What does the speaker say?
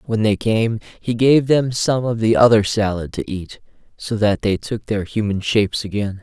When they came, he gave them some of the other salad to eat, so that they took their human shapes again.